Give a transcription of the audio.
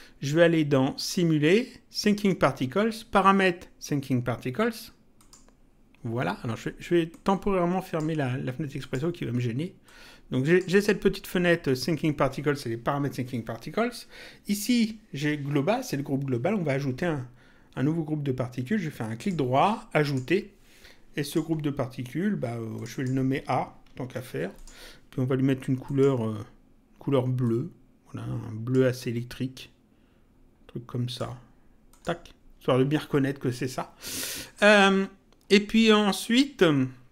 Je vais aller dans Simuler, Thinking Particles, Paramètres Thinking Particles. Voilà, alors je vais temporairement fermer la fenêtre Expresso qui va me gêner. Donc j'ai cette petite fenêtre Thinking Particles et les paramètres Thinking Particles. Ici, j'ai Global, c'est le groupe global. On va ajouter un nouveau groupe de particules. Je vais faire un clic droit, Ajouter. Et ce groupe de particules, je vais le nommer A, tant qu'à faire. Puis on va lui mettre une couleur bleue. Voilà, un bleu assez électrique. Un truc comme ça. Tac, histoire de bien reconnaître que c'est ça. Et puis ensuite,